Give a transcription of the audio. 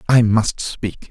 I must speak.